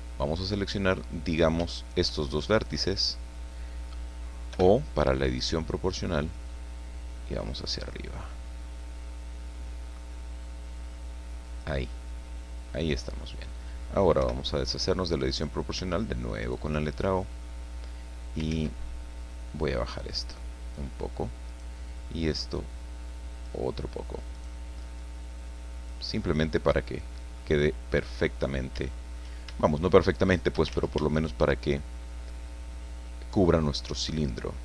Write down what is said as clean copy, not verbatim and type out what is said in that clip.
vamos a seleccionar, digamos, estos dos vértices, o para la edición proporcional, y vamos hacia arriba. Ahí estamos bien. Ahora vamos a deshacernos de la edición proporcional de nuevo con la letra O, y voy a bajar esto un poco y esto otro poco, simplemente para que quede perfectamente, vamos, no perfectamente pues, pero por lo menos para que cubra nuestro cilindro.